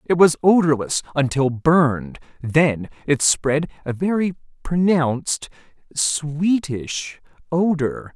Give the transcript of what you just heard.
It was odorless until burned. Then it spread a very pronounced, sweetish odor.